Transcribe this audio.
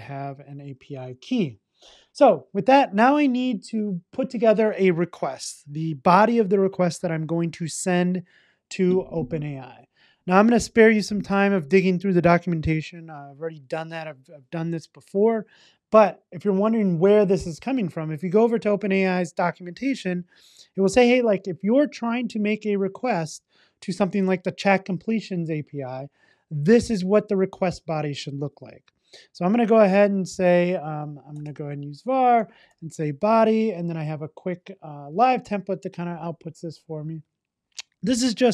have an API key. So with that, now I need to put together a request, the body of the request that I'm going to send to OpenAI. Now I'm going to spare you some time of digging through the documentation. I've already done that. I've done this before. But if you're wondering where this is coming from, if you go over to OpenAI's documentation, it will say, hey, like if you're trying to make a request to something like the chat completions API, this is what the request body should look like. So I'm going to go ahead and say, I'm going to go ahead and use var and say body, and then I have a quick live template that kind of outputs this for me. This is just